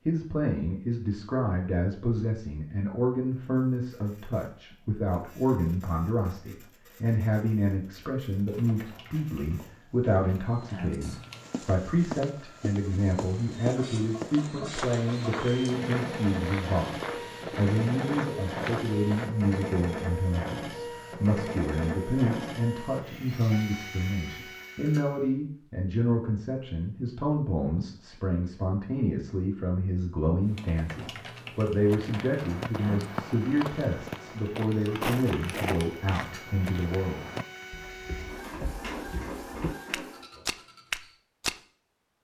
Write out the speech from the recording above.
His playing is described as possessing an organ firmness of touch without organ ponderosity, and having an expression that moves deeply without intoxicating. By precept and example, he advocated frequent playing of the prelude and fugues of Bach as a means of cultivating musical intelligence, muscular independence, and touch and tone discrimination. In melody and general conception, his tone poems sprang spontaneously from his glowing fancy, but they were subjected to the most severe tests before they were permitted to go out into the world.